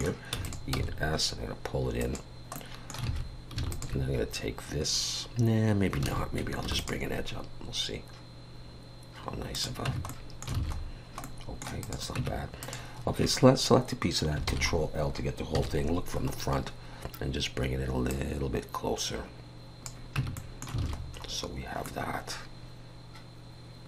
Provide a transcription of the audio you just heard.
here. E and S. I'm going to pull it in. And then I'm going to take this. Nah, maybe not. Maybe I'll just bring an edge up. We'll see. How nice of a... Okay, that's not bad. Okay, so let's select a piece of that. Control L to get the whole thing. Look from the front and just bring it in a little bit closer. So we have that.